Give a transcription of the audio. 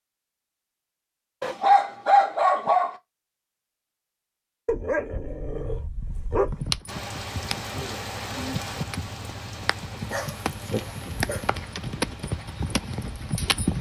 (no speech)